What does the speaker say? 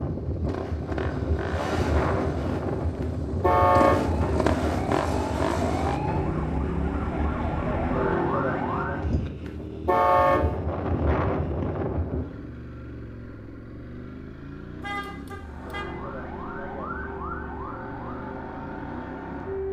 (no speech)